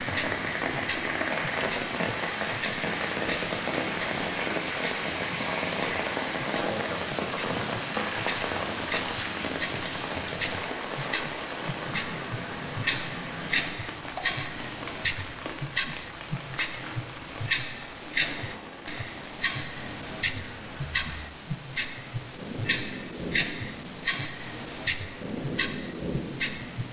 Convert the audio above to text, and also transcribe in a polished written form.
(no speech)